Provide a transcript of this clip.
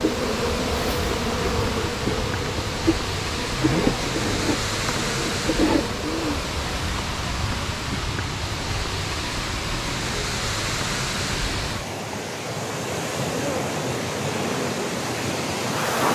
(no speech)